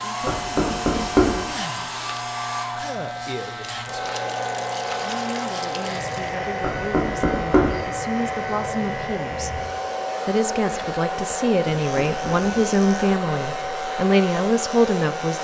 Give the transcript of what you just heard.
Yeah, yeah, that's right. I remember that we must be ready with rulers and money as soon as the blossom appears, that his guest would like to see at any rate one of his own family, and Lady Alice Holdenough was